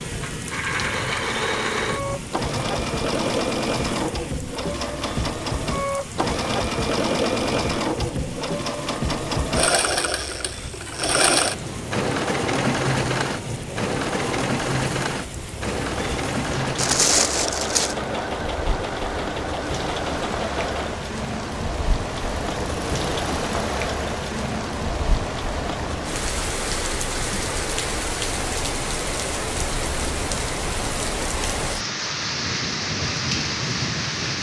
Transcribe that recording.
(no speech)